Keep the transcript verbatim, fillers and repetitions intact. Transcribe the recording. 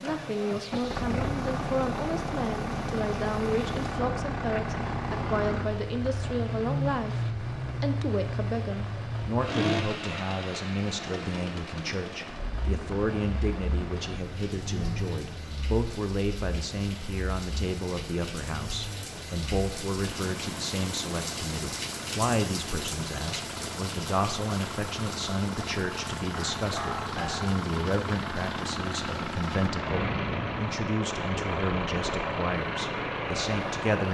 Nothing was more common than for an honest man to lie down rich in flocks and herds acquired by the industry of a long life, and to wake a beggar. Nor could he hope to have as a minister of the Anglican Church the authority and dignity which he had hitherto enjoyed. Both were laid by the same peer on the table of the upper house, and both were referred to the same select committee. Why, these persons asked, was the docile and affectionate son of the Church to be disgusted by seeing the irreverent practices of a conventicle introduced into her majestic choirs, the saint together